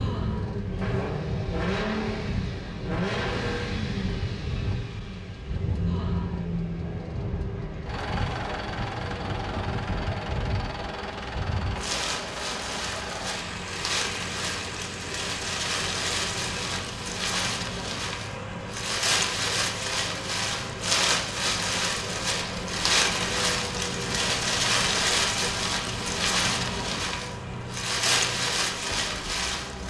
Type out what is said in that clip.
(no speech)